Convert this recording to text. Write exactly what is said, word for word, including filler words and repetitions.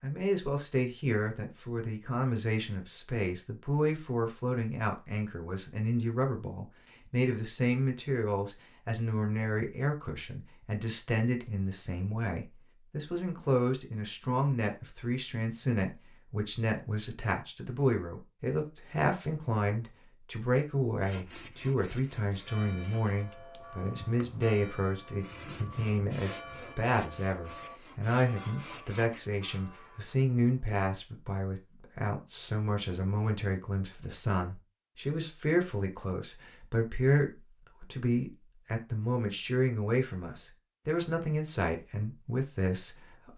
I may as well state here that for the economization of space, the buoy for floating out anchor was an India rubber ball made of the same materials as an ordinary air cushion and distended in the same way. This was enclosed in a strong net of three-strand sinnet, which net was attached to the buoy rope. It looked half inclined to break away two or three times during the morning, but as midday approached, it became as bad as ever, and I had the vexation of seeing noon pass by without so much as a momentary glimpse of the sun. She was fearfully close, but appeared to be at the moment sheering away from us. There was nothing in sight, and with this,